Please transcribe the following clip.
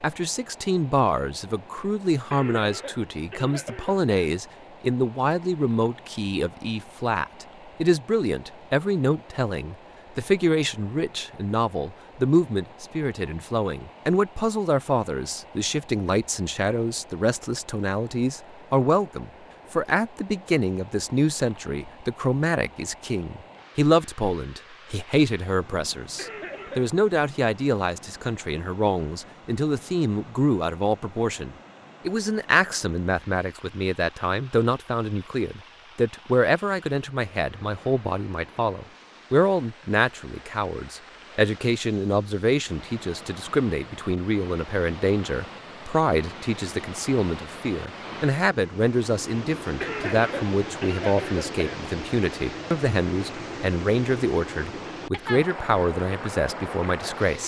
After 16 bars of a crudely harmonized tutti comes the Polonaise in the widely remote key of E-flat. It is brilliant, every note telling, the figuration rich and novel, the movement spirited and flowing. And what puzzled our fathers, the shifting lights and shadows, the restless tonalities, are welcome, for at the beginning of this new century, the chromatic is king. He loved Poland. He hated her oppressors. There is no doubt he idealized his country and her wrongs until the theme grew out of all proportion. It was an axiom in mathematics with me at that time, though not found in Euclid, that wherever I could enter my head, my whole body might follow. We're all naturally cowards. Education and observation teach us to discriminate between real and apparent danger. Pride teaches the concealment of fear, and habit renders us indifferent to that from which we have often escaped with impunity. Of the Henrys and Ranger of the Orchard, with greater power than I had possessed before my disgrace.